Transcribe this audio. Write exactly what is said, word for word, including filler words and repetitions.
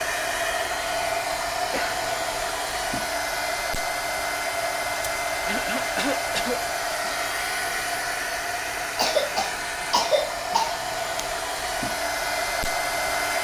(no speech)